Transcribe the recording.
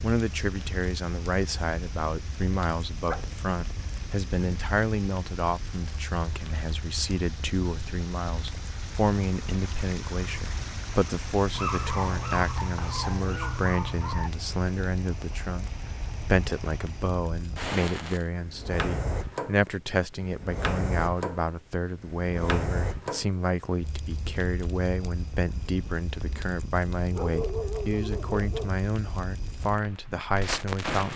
One of the tributaries on the right side, about 3 miles above the front, has been entirely melted off from the trunk and has receded 2 or 3 miles, forming an independent glacier. But the force of the torrent acting on the submerged branches and the slender end of the trunk bent it like a bow and made it very unsteady, and after testing it by going out about 1/3 of the way over, it seemed likely to be carried away when bent deeper into the current by my weight, used according to my own heart, far into the high snowy fountain.